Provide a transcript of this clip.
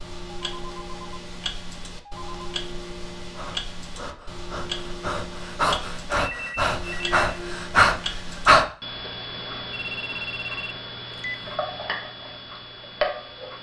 (no speech)